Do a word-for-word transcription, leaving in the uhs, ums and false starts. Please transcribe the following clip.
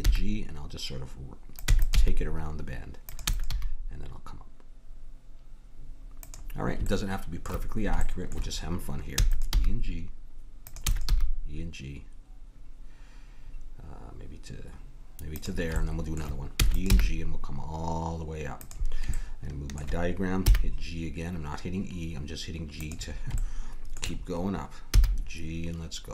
the G, and I'll just sort of take it around the bend, and then I'll come up. All right, it doesn't have to be perfectly accurate. We're just having fun here. E and G, E and G, uh, maybe to maybe to there, and then we'll do another one. E and G, and we'll come all the way up. And move my diagram, hit G again. I'm not hitting E, I'm just hitting G to keep going up. G, and let's go.